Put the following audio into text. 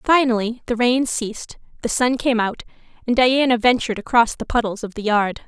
Finally, the rain ceased, the sun came out, and Diana ventured across the puddles of the yard.